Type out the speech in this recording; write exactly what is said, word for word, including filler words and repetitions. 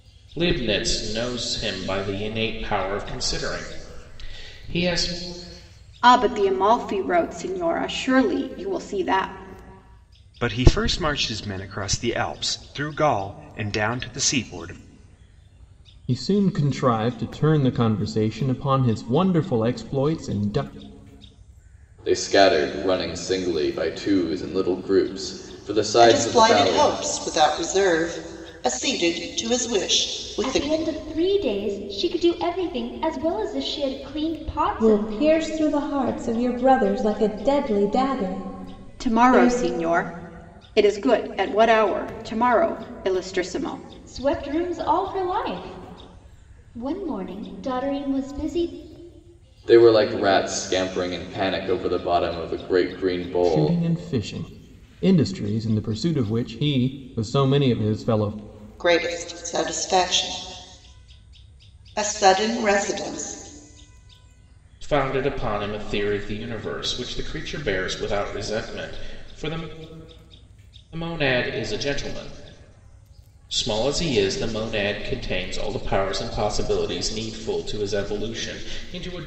Leibniz knows him by the innate power of considering. He has... Ah, but the Amalfi Road, Signora. Surely you will see that. But he first marched his men across the Alps, through Gaul, and down to the seaboard. He soon contrived to turn the conversation upon his wonderful exploits in Dutch. They scattered, running singly by twos and little groups, for the sides of the valley. And displayed hopes without reserve, acceded to his wish. With At the, the end of three days, she could do everything as well as if she had cleaned pots. Will pierce through the hearts of your brothers like a deadly dagger. Tomorrow, Signor. It is good. At what hour? Tomorrow, Illustrissimo. Swept rooms all her life. One morning, Dotterine was busy. They were like rats scampering in panic over the bottom of a great green bowl. Shooting and fishing. Industries in the pursuit of which he, with so many of his fellow... greatest satisfaction. A sudden residence. Founded upon him a theory of the universe, which the creature bears without resentment, for the, the monad is a gentleman. Small as he is, the monad contains all the powers and possibilities needful to his evolution into a